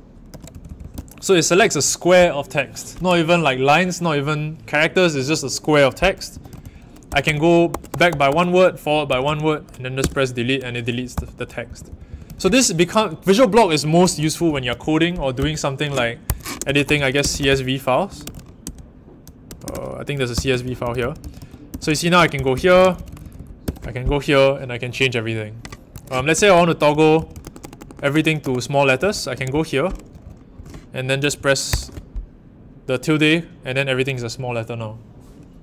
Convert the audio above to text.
So it selects a square of text. Not even like lines, not even characters, it's just a square of text. I can go back by one word, forward by one word, and then just press delete and it deletes the text. So this Visual Block is most useful when you're coding or doing something like editing, I guess, CSV files. I think there's a CSV file here. So you see now I can go here, I can go here, and I can change everything. Let's say I want to toggle everything to small letters. I can go here, and then just press the tilde, and then everything is a small letter now.